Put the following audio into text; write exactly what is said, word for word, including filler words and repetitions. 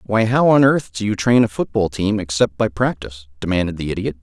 "Why, how on earth do you train a football team except by practice?" demanded the idiot.